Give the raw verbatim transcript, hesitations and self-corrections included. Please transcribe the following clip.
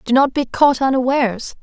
Do not be caught unawares.